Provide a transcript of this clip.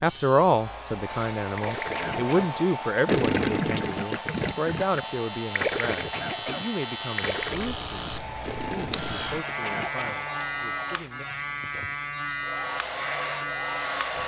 "After all," said the kind animal, "it wouldn't do for everyone to be a kangaroo, for I doubt if they would be enough grass. But you may become an improved kangaroo, even if you approach the little child, who is sitting next to you."